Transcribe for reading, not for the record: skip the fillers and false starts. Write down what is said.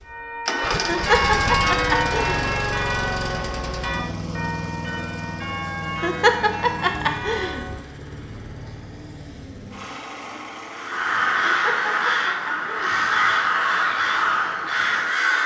(no speech)